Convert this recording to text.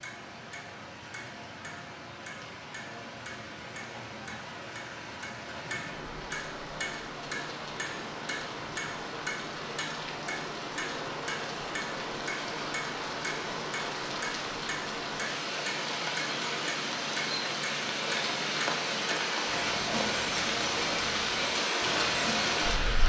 (no speech)